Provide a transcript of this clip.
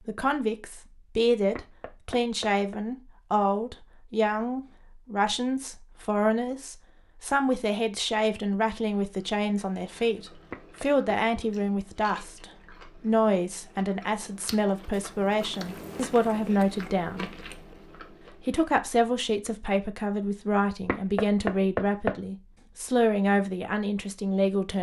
The convicts, bearded, clean-shaven, old, young, Russians, foreigners, some with their heads shaved and rattling with the chains on their feet, filled the anteroom with dust, noise, and an acid smell of perspiration. This is what I have noted down. He took up several sheets of paper covered with writing and began to read rapidly, slurring over the uninteresting legal terms